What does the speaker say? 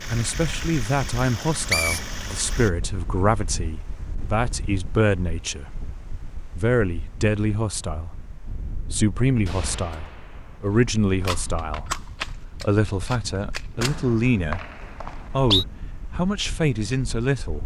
and especially that I am hostile, the spirit of gravity. That is bird nature. Verily, deadly hostile. Supremely hostile. Originally hostile. A little fatter, a little leaner. Oh, how much fate is in so little.